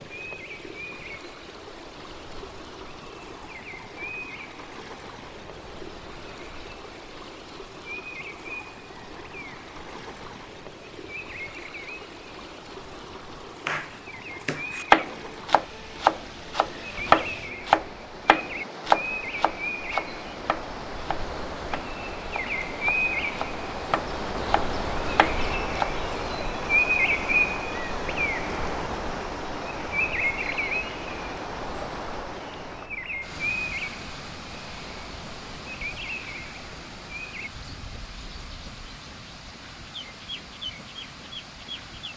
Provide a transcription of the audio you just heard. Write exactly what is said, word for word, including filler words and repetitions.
(no speech)